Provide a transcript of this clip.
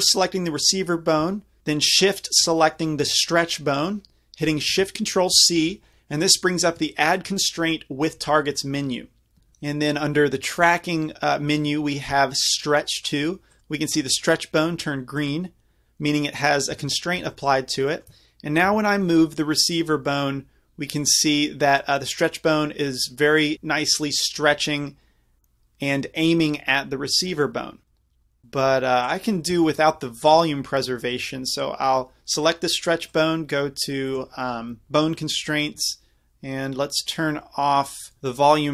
selecting the receiver bone, then Shift selecting the stretch bone, hitting Shift-Control-C, and this brings up the Add Constraint with Targets menu. And then under the tracking menu, we have Stretch To. We can see the stretch bone turn green, meaning it has a constraint applied to it. And now when I move the receiver bone, we can see that the stretch bone is very nicely stretching and aiming at the receiver bone. But I can do without the volume preservation, so I'll select the stretch bone, go to Bone Constraints, and let's turn off the volume